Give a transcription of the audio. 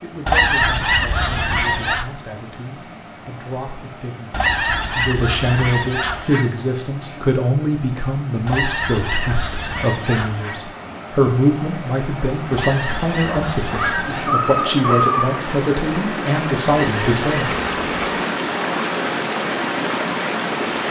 It would then detach approximately with its ounce attitude, a drop of pigment, under the shadow of which his existence could only become the most grotesque of failures. Her movement might have been for some final emphasis of what she was at once hesitating and deciding to say.